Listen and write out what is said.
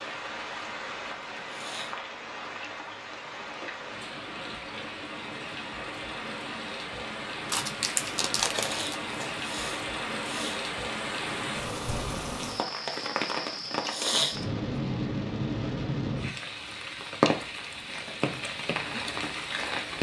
(no speech)